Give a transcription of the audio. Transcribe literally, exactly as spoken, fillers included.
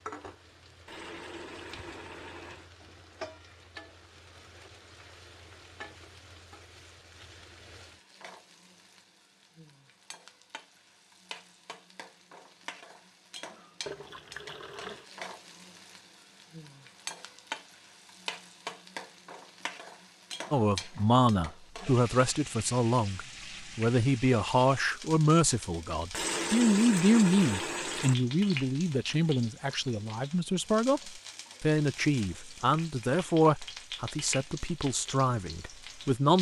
Oh, of Mana, who hath rested for so long, whether he be a harsh or merciful god. Dear me, dear me. And you really believe that Chamberlain is actually alive, Mister Spargo? Fain achieve, and therefore hath he set the people striving, with none